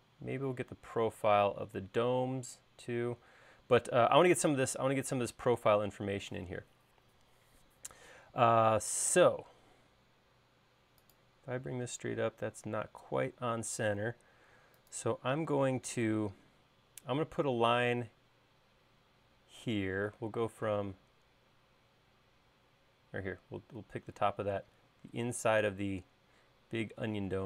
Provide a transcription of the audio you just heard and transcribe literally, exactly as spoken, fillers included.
Maybe we'll get the profile of the domes too. But uh, I want to get some of this. I want to get some of this profile information in here. Uh, so if I bring this straight up, that's not quite on center. So I'm going to I'm going to put a line here. We'll go from right here. We'll we'll pick the top of that, the inside of the big onion dome.